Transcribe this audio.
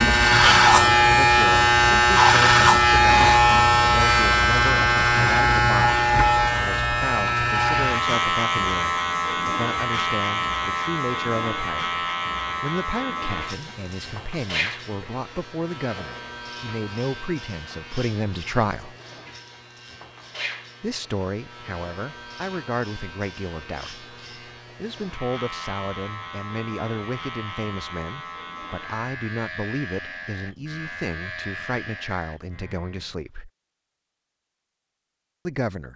Nature of a pirate. When the pirate captain and his companions were brought before the governor, he made no pretense of putting them to trial. This story, however, I regard with a great deal of doubt. It has been told of Saladin and many other wicked and famous men, but I do not believe it is an easy thing to frighten a child into going to sleep. The governor.